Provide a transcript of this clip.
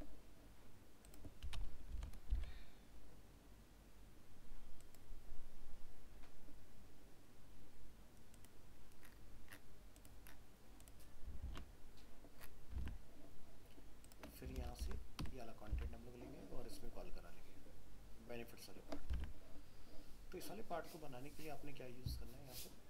फिर यहाँ से ये वाला कंटेंट हम लोग लेंगे और इसमें कॉल करा लेंगे बेनिफिट्स वाले पार्ट। तो इस वाले पार्ट को बनाने के लिए आपने क्या यूज़ करना है यहाँ पर